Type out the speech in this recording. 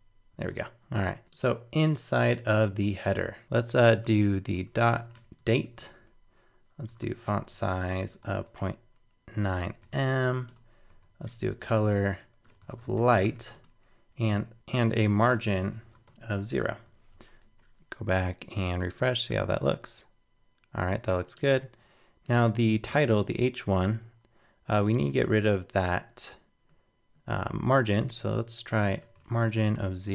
There we go. All right. So inside of the header, let's do the .date. Let's do font size of 0.9em. Let's do a color of light and a margin of 0. Go back and refresh, see how that looks. All right, that looks good. Now the title, the H1, we need to get rid of that margin. So let's try margin of 0.